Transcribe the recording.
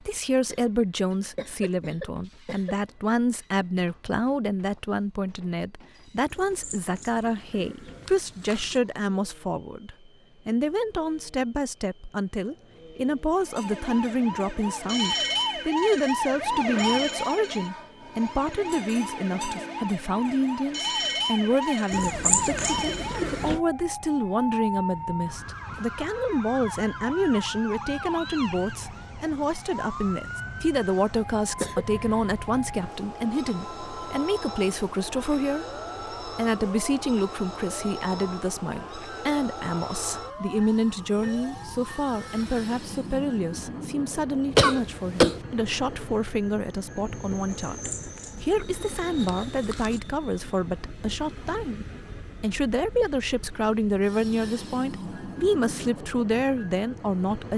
This here's Elbert Jones' C11 and that one's Abner Cloud, and that one pointed Ned. That one's Zakara Hay. Chris gestured Amos forward, and they went on step by step until, in a pause of the thundering dropping sound, they knew themselves to be near its origin and parted the reeds enough to... Had they found the Indians? And were they having a conflict with them? Or were they still wandering amid the mist? The cannon balls and ammunition were taken out in boats and hoisted up in nets. See that the water casks are taken on at once, Captain, and hidden. And make a place for Christopher here. And at a beseeching look from Chris, he added with a smile, and Amos. The imminent journey, so far and perhaps so perilous, seemed suddenly too much for him. The short forefinger at a spot on one chart. Here is the sandbar that the tide covers for but a short time. And should there be other ships crowding the river near this point, we must slip through there then or not a